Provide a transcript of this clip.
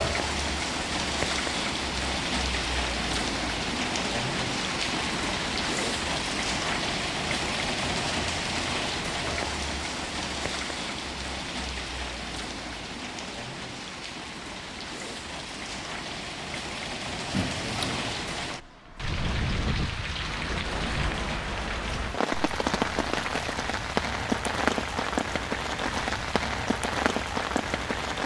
(no speech)